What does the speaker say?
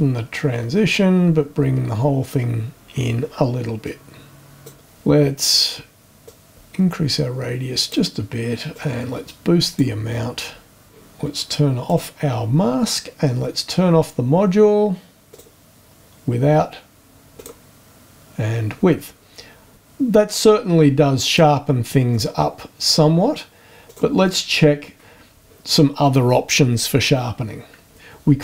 the transition, but bring the whole thing in a little bit. Let's increase our radius just a bit, and let's boost the amount. Let's turn off our mask, and let's turn off the module without and with. That certainly does sharpen things up somewhat, but let's check some other options for sharpening.